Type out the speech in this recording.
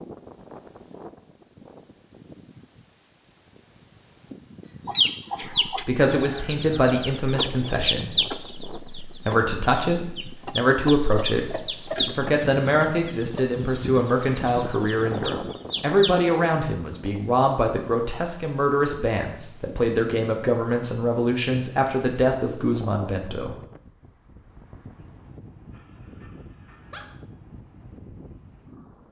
Because it was tainted by the infamous concession. Never to touch it, never to approach it, to forget that America existed and pursue a mercantile career in Europe. Everybody around him was being robbed by the grotesque and murderous bands that played their game of governments and revolutions after the death of Guzman Bento.